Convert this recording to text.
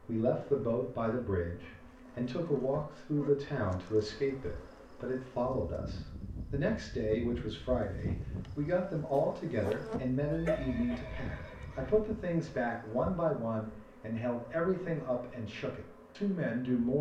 We left the boat by the bridge and took a walk through the town to escape it, but it followed us. The next day, which was Friday, we got them all together and met in the evening to pack. I put the things back one by one and held everything up and shook it. 2 men do more